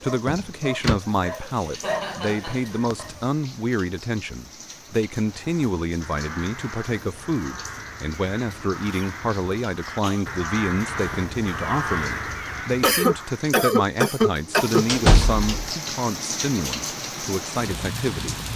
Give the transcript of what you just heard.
To the gratification of my palate, they paid the most unwearied attention. They continually invited me to partake of food, and when, after eating heartily, I declined the viands they continued to offer me, they seemed to think that my appetite stood in need of some piquant stimulant to excite its activity.